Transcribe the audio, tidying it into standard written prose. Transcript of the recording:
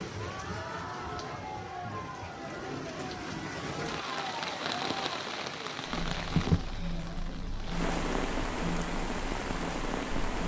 (no speech)